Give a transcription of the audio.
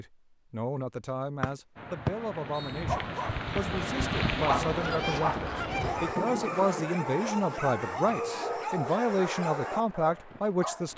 known at the time as the Bill of Abominations, was resisted by Southern representatives because it was the invasion of private rights in violation of the compact by which the